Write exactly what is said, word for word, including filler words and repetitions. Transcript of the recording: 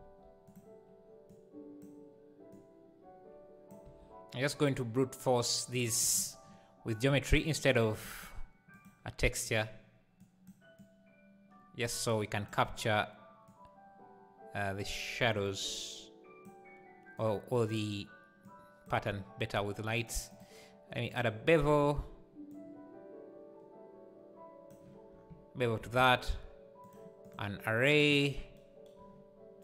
I'm just going to brute force these with geometry instead of a texture, just so we can capture uh, the shadows or, or the pattern better with lights. Let me add a bevel, bevel to that, an array,